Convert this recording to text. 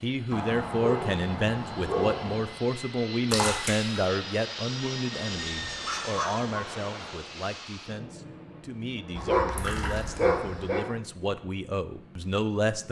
He who therefore can invent with what more forcible we may offend our yet unwounded enemies, or arm ourselves with like defense, to me deserves no less than for deliverance what we owe, no less than